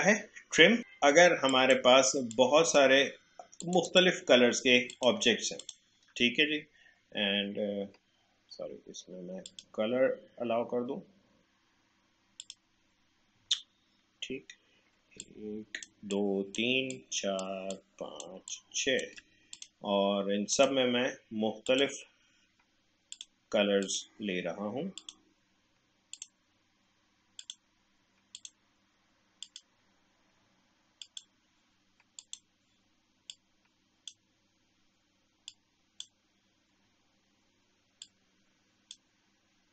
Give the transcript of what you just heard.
है ट्रिम। अगर हमारे पास बहुत सारे मुख्तलिफ कलर्स के ऑब्जेक्ट्स हैं, ठीक है जी, एंड सॉरी इसमें मैं कलर अलाउ कर दूं, ठीक, 1 2 3 4 5 6 और इन सब में मैं मुख्तलिफ कलर्स ले रहा हूं।